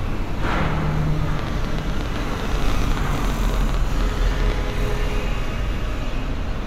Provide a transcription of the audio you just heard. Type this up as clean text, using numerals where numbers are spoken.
(no speech)